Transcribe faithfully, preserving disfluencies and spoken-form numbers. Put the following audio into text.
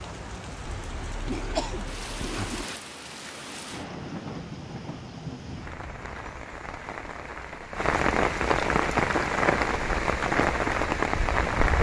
(no speech)